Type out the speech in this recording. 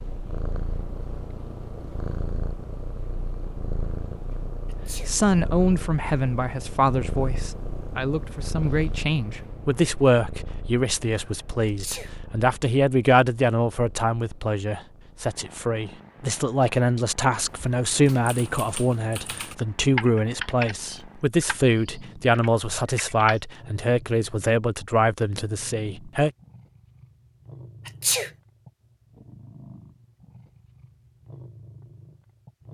Son owned from heaven by his father's voice, I looked for some great change. With this work Eurystheus was pleased, and after he had regarded the animal for a time with pleasure, set it free. This looked like an endless task, for no sooner had he cut off one head than two grew in its place. With this food, the animals were satisfied, and Hercules was able to drive them to the sea.